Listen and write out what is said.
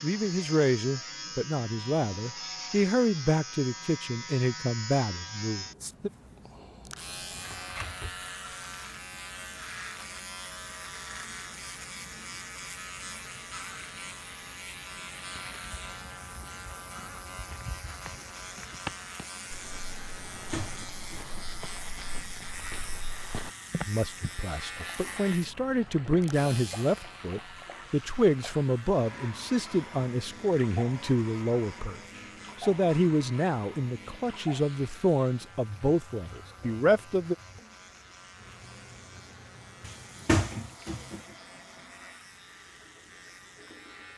Leaving his razor, but not his lather, he hurried back to the kitchen in a combative mood. Mustard plaster. But when he started to bring down his left foot, the twigs from above insisted on escorting him to the lower perch, so that he was now in the clutches of the thorns of both levels, bereft of the